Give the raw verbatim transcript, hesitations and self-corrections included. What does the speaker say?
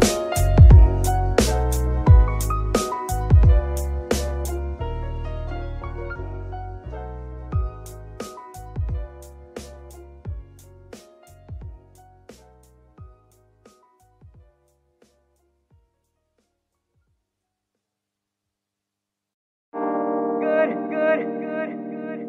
Good, good, good.